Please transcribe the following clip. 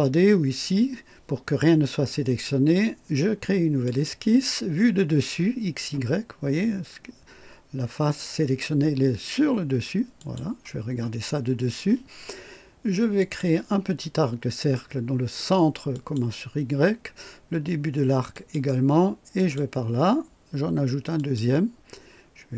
Ou ici, pour que rien ne soit sélectionné, je crée une nouvelle esquisse, vue de dessus, XY, vous voyez, la face sélectionnée elle est sur le dessus, voilà, je vais regarder ça de dessus. Je vais créer un petit arc de cercle dont le centre commence sur Y, le début de l'arc également, et je vais par là, j'en ajoute un deuxième, je vais